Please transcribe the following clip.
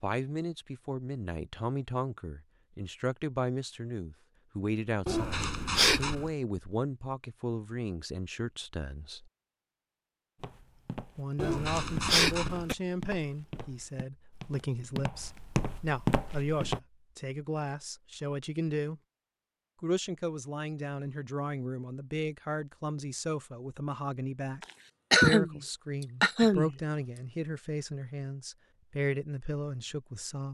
5 minutes before midnight, Tommy Tonker, instructed by Mr. Newth, who waited outside, came away with 1 pocket full of rings and shirt studs. "One doesn't often stumble upon champagne," he said, licking his lips. "Now, Alyosha, take a glass, show what you can do." Grushenka was lying down in her drawing room on the big, hard, clumsy sofa with a mahogany back. Miracle screamed, broke down again, hid her face in her hands, buried it in the pillow, and shook with sobs.